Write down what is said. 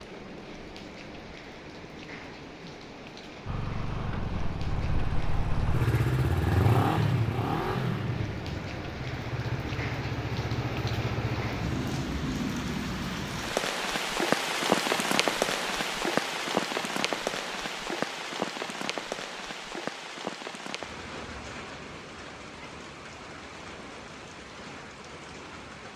(no speech)